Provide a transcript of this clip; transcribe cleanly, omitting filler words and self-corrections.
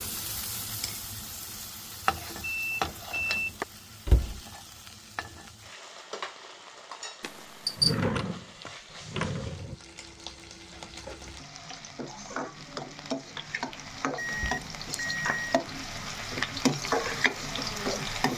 (no speech)